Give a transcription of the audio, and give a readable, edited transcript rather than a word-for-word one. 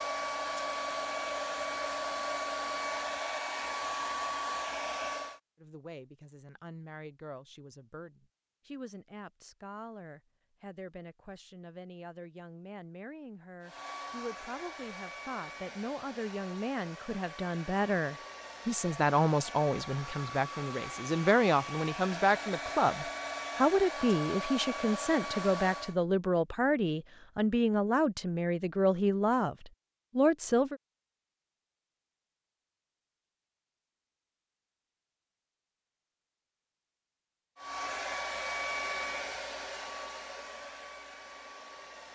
of the way because as an unmarried girl she was a burden. She was an apt scholar. Had there been a question of any other young man marrying her, he would probably have thought that no other young man could have done better. He says that almost always when he comes back from the races, and very often when he comes back from the club. How would it be if he should consent to go back to the Liberal Party on being allowed to marry the girl he loved? Lord Silver